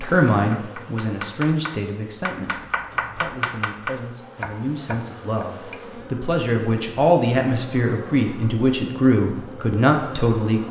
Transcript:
Ermine was in a strange state of excitement, partly from the presence of a new sense of love, the pleasure of which all the atmosphere of grief into which it grew could not totally